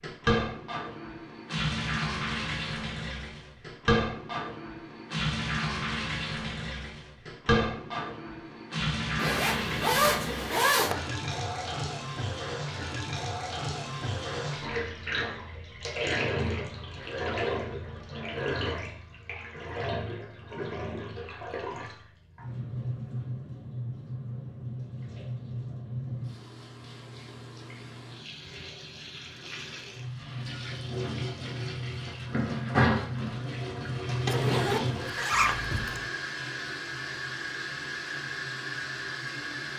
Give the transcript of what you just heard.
(no speech)